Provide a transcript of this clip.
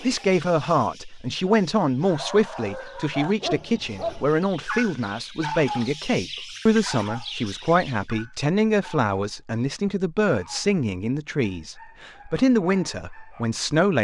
This gave her heart, and she went on more swiftly till she reached a kitchen where an old field mouse was baking a cake. Through the summer she was quite happy, tending her flowers and listening to the birds singing in the trees. But in the winter, when snow lay